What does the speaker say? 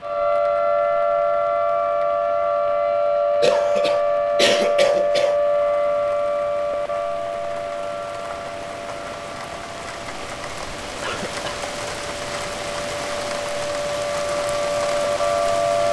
(no speech)